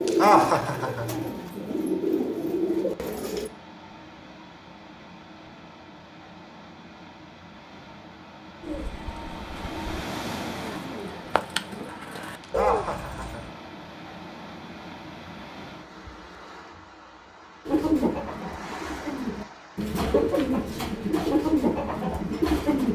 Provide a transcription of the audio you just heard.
(no speech)